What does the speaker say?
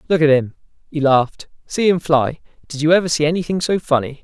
Look at him. He laughed. See him fly. Did you ever see anything so funny?